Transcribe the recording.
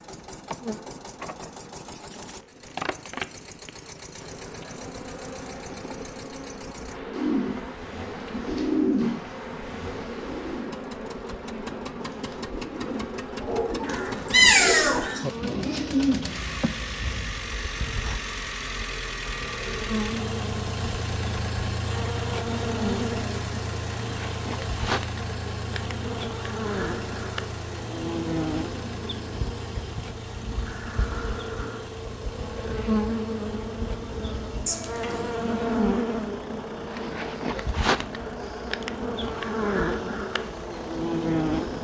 (no speech)